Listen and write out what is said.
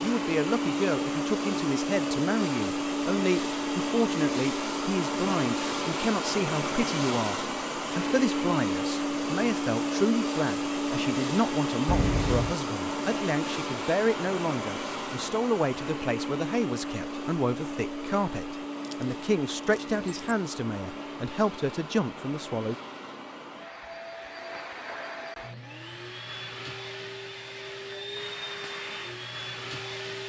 you would be a lucky girl if he took into his head to marry you. Only, unfortunately, he is blind and cannot see how pretty you are." And for this blindness, Maia felt truly glad, as she did not want a moth for a husband. At length she could bear it no longer, and stole away to the place where the hay was kept, and wove a thick carpet. And the king stretched out his hands to Maia, and helped her to jump from the swallow.